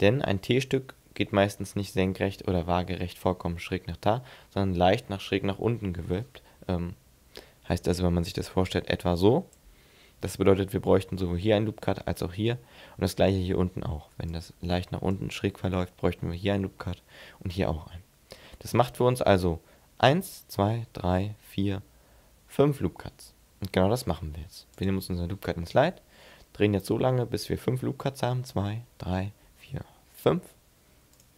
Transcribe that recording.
Denn ein T-Stück geht meistens nicht senkrecht oder waagerecht vollkommen schräg nach da, sondern leicht schräg nach unten gewölbt. Heißt also, wenn man sich das vorstellt, etwa so. Das bedeutet, wir bräuchten sowohl hier einen Loop Cut als auch hier und das gleiche hier unten auch. Wenn das leicht nach unten schräg verläuft, bräuchten wir hier einen Loop Cut und hier auch einen. Das macht für uns also 1, 2, 3, 4, 5 Loop Cuts. Und genau das machen wir jetzt. Wir nehmen uns unseren Loop Cut ins Slide, drehen jetzt so lange, bis wir 5 Loop Cuts haben. 2, 3, 4, 5.